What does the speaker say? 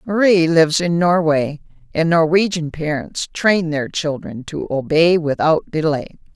Marie lives in Norway, and Norwegian parents train their children to obey without delay.